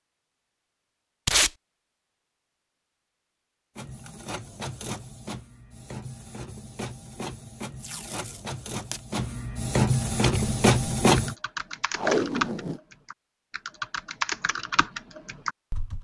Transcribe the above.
(no speech)